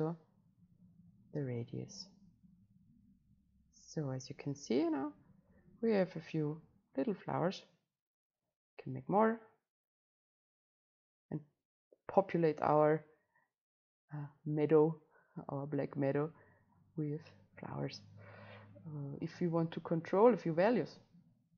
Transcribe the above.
to the radius. So as you can see now, we have a few little flowers. Can make more and populate our meadow, our black meadow, with flowers. If you want to control a few values,